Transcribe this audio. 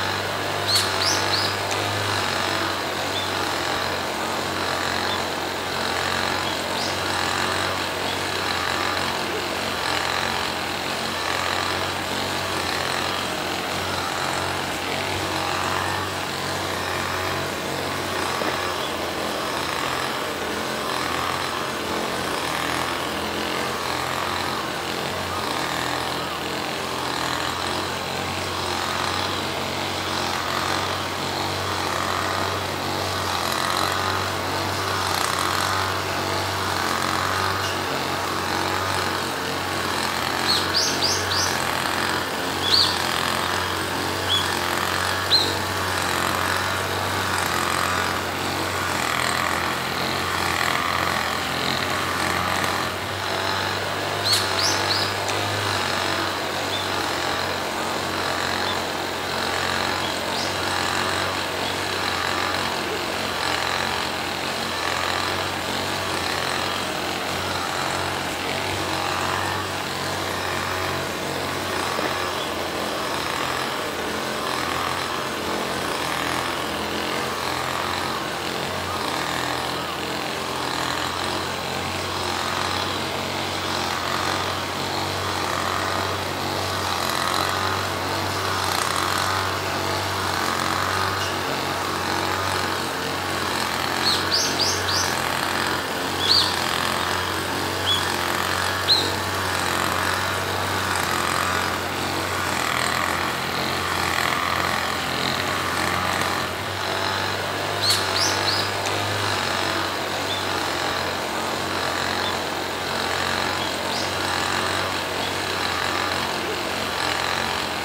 (no speech)